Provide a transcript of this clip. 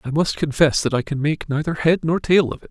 I must confess that I can make neither head nor tail of it.